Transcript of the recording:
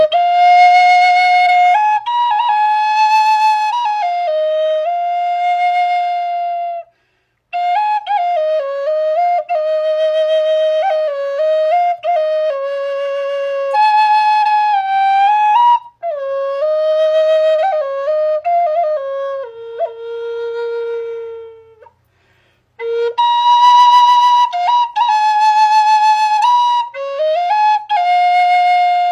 (no speech)